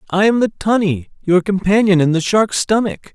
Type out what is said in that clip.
I am the tunny, your companion in the shark's stomach.